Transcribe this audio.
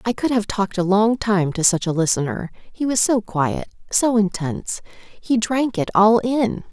I could have talked a long time to such a listener. He was so quiet, so intense. He drank it all in.